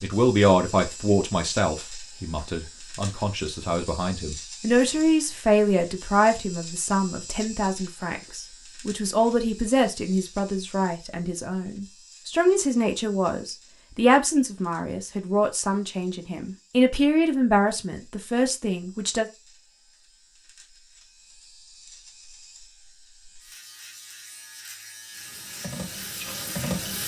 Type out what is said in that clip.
"It will be odd if I thwart myself," he muttered, unconscious that I was behind him. The notary's failure deprived him of the sum of 10,000 francs, which was all that he possessed in his brother's right and his own. Strong as his nature was, the absence of Marius had wrought some change in him. In a period of embarrassment, the first thing which does...